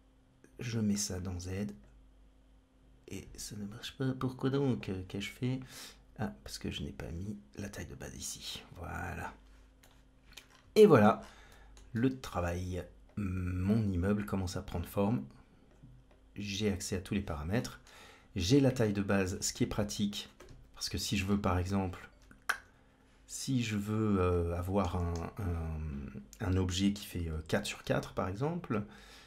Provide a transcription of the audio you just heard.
Je mets ça dans Z. Et ça ne marche pas. Pourquoi donc? Qu'ai-je fait? Ah, parce que je n'ai pas mis la taille de base ici. Voilà. Et voilà. Le travail. Mon immeuble commence à prendre forme. J'ai accès à tous les paramètres. J'ai la taille de base, ce qui est pratique. Parce que si je veux, par exemple, si je veux avoir un objet qui fait 4 sur 4, par exemple,